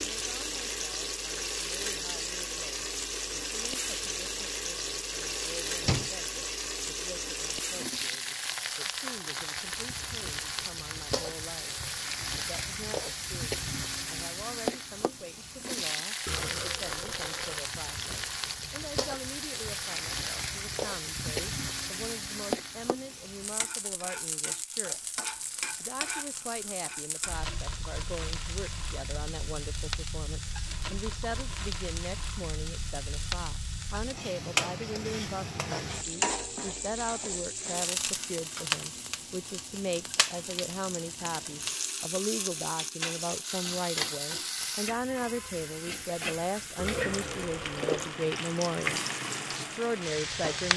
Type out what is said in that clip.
Quite happy in the prospect of our going to work together on that wonderful performance, and we settled to begin next morning at 7 o'clock. On a table by the window in Buckingham Street, we set out the work Travis secured for him, which was to make, I forget how many copies, of a legal document about some right-of-way, and on another table we spread the last unfinished original of the great memorial. Extraordinary pleasure